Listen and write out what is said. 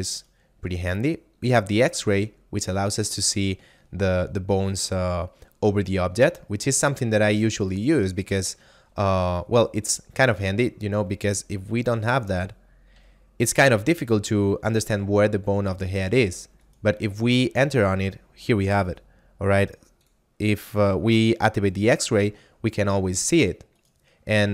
is pretty handy. We have the X-ray, which allows us to see the bones over the object, which is something that I usually use because, well, it's kind of handy, you know, because if we don't have that, it's kind of difficult to understand where the bone of the head is. But if we enter on it, here we have it, all right? If we activate the X-ray, we can always see it. And